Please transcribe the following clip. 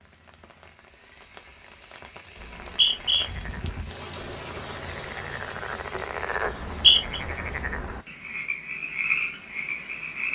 (no speech)